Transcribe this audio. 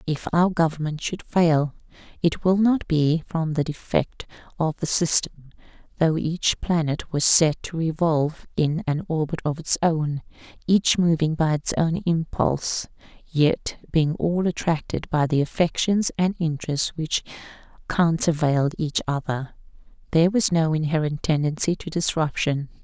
If our government should fail, it will not be from the defect of the system. Though each planet was set to revolve in an orbit of its own, each moving by its own impulse, yet being all attracted by the affections and interests which countervailed each other, there was no inherent tendency to disruption.